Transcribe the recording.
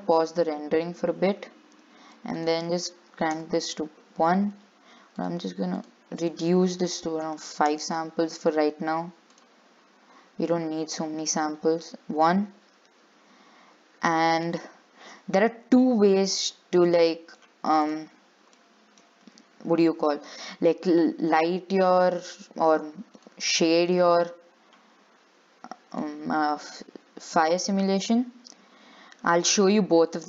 pause the rendering for a bit and then just crank this to 1. I'm just gonna reduce this to around 5 samples for right now. We don't need so many samples. 1. And there are 2 ways to like what do you call, like light your or shade your fire simulation. I'll show you both of